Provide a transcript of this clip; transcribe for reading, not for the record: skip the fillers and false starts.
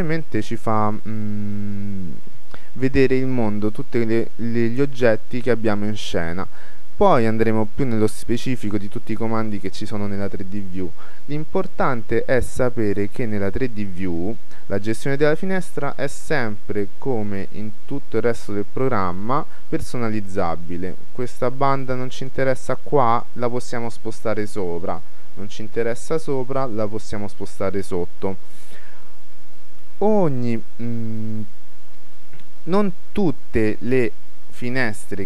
Ovviamente ci fa vedere il mondo, tutti gli oggetti che abbiamo in scena. Poi andremo più nello specifico di tutti i comandi che ci sono nella 3D View. L'importante è sapere che nella 3D View la gestione della finestra è sempre, come in tutto il resto del programma, personalizzabile. Questa banda non ci interessa qua, la possiamo spostare sopra. Non ci interessa sopra, la possiamo spostare sotto. Non tutte le finestre